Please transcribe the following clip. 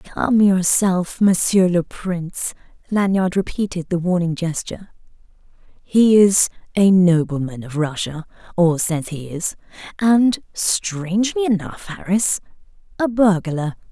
"Calm yourself, Monsieur le Prince," Lanyard repeated the warning gesture. "He is a nobleman of Russia, or says he is, and, strangely enough, Harris, a burglar